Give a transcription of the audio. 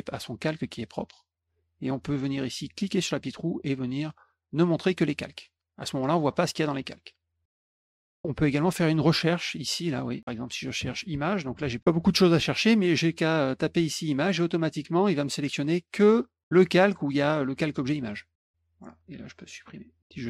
à son calque qui est propre. Et on peut venir ici cliquer sur la petite roue et venir ne montrer que les calques. À ce moment-là, on ne voit pas ce qu'il y a dans les calques. On peut également faire une recherche ici, là, oui. Par exemple, si je cherche image, donc là, j'ai pas beaucoup de choses à chercher, mais j'ai qu'à taper ici image et automatiquement, il va me sélectionner que le calque où il y a le calque objet image. Voilà. Et là, je peux supprimer. Si je